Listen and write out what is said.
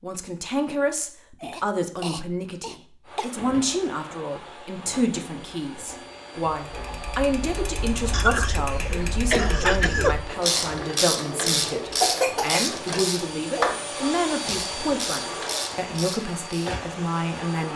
One's cantankerous, the other's unpernickety. It's one tune, after all, in 2 different keys. Why? I endeavoured to interest Rothschild in inducing him to join me in my Palestine Development Syndicate. And, would you believe it, the man refused point blank, in your capacity as my Emmanuel.